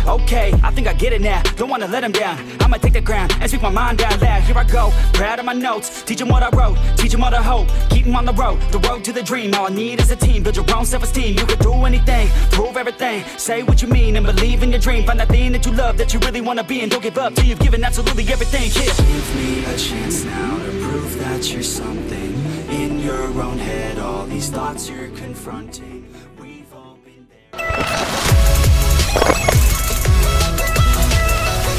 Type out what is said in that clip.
Okay, I think I get it now, don't wanna let them down. I'ma take the ground and speak my mind down loud. Here I go, proud of my notes, teach them what I wrote, teach them all the hope, keep them on the road to the dream. All I need is a team, build your own self-esteem. You can do anything, prove everything, say what you mean and believe in your dream. Find that thing that you love, that you really wanna be, and don't give up till you've given absolutely everything. Yeah. Give me a chance now to prove that you're something. In your own head, all these thoughts you're confronting, we've all been there.